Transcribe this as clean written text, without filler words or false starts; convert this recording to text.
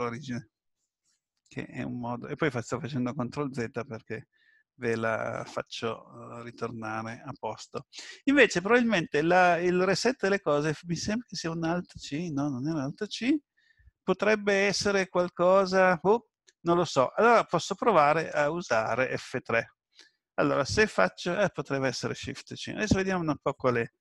origine, che è un modo, e poi sto facendo CTRL Z perché ve la faccio ritornare a posto. Invece probabilmente il reset delle cose mi sembra che sia un Alt C, no, non è un Alt C, potrebbe essere qualcosa, non lo so. Allora posso provare a usare F3. Allora se faccio, potrebbe essere Shift C. Adesso vediamo un po' qual è